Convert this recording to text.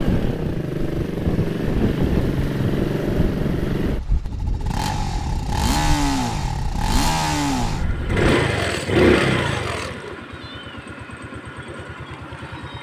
(no speech)